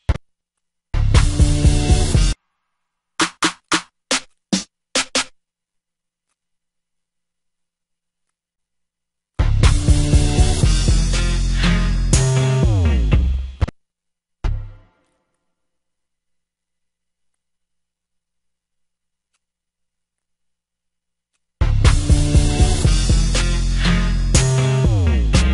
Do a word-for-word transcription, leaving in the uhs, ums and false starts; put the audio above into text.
(no speech)